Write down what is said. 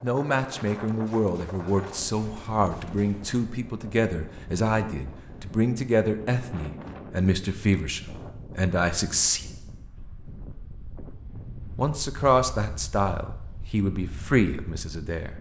No matchmaker in the world ever worked so hard to bring two people together as I did to bring together Ethne and Mr. Feversham, and I succeeded. Once across that stile, he would be free of Mrs. Adair.